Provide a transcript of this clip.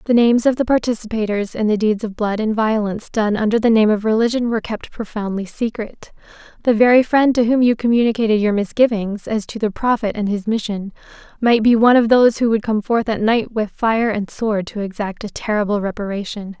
The names of the participators in the deeds of blood and violence done under the name of religion were kept profoundly secret. The very friend to whom you communicated your misgivings as to the prophet and his mission might be one of those who would come forth at night with fire and sword to exact a terrible reparation.